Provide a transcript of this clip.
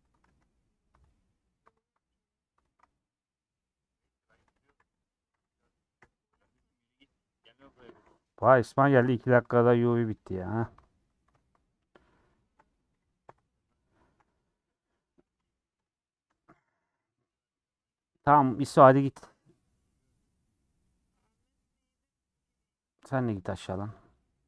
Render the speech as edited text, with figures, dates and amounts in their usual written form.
Vay İsmail geldi. 2 dakikada UV bitti ya. Tamam İso hadi git. Sen de git aşağıdan.